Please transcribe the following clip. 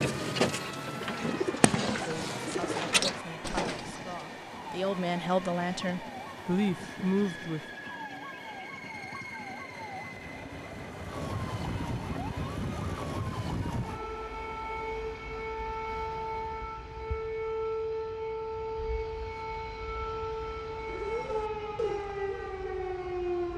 The old man held the lantern. The leaf moved with...